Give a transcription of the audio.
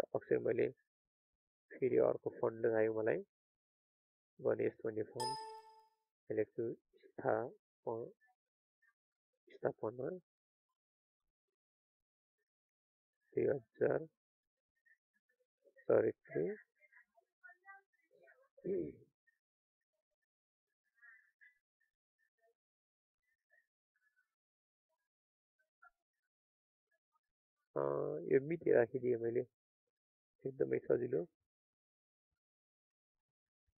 अक्सै मैले फेरि अर्को फन्ट आयो मलाई गणेश भन्ने फन्ट लेख्छु स्थापना 2033 यो मिति राखिदिएँ मैले एकदमै सजिलो